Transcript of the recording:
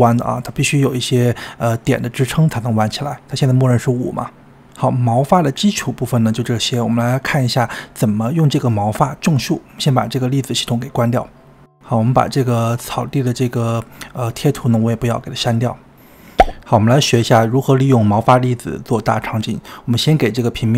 弯啊，它必须有一些点的支撑才能弯起来。它现在默认是5嘛。好，毛发的基础部分呢就这些，我们来看一下怎么用这个毛发种树。先把这个粒子系统给关掉。好，我们把这个草地的这个贴图呢，我也不要，给它删掉。好，我们来学一下如何利用毛发粒子做大场景。我们先给这个平面